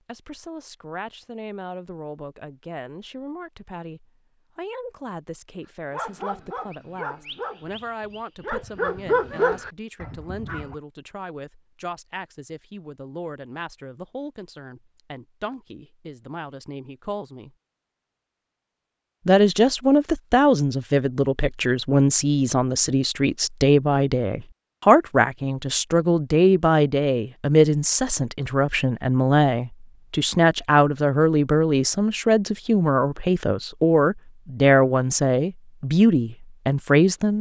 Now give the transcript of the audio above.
As Priscilla scratched the name out of the roll book again, she remarked to Patty, "I am glad this Kate Ferris has left the club at last. Whenever I want to put something in and ask Dietrich to lend me a little to try with, Jost acts as if he were the lord and master of the whole concern, and donkey is the mildest name he calls me." That is just one of the thousands of vivid little pictures one sees on the city streets day by day. Heart-racking to struggle day by day amid incessant interruption and melee, to snatch out of the hurly-burly some shreds of humor or pathos, or, dare one say, beauty, and phrase them